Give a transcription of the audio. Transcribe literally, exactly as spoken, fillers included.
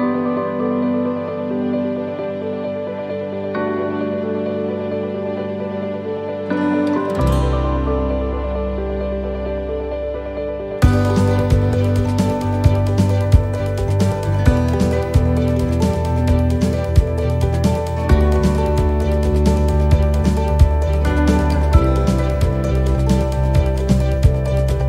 (no speech)